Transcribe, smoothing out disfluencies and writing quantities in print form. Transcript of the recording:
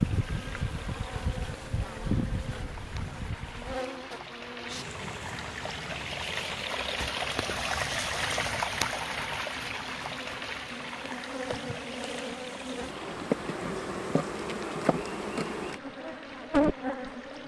(no speech)